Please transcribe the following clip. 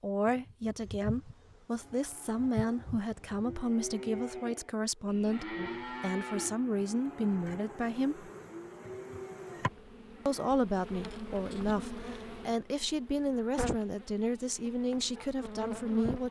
Or, yet again, was this some man who had come upon Mr. Gilverthwaite's correspondent and for some reason been murdered by him? She knows all about me, or enough, and if she'd been in the restaurant at dinner this evening she could have done for me what